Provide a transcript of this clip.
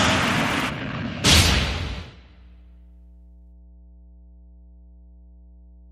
(no speech)